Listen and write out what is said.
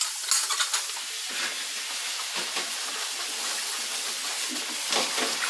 (no speech)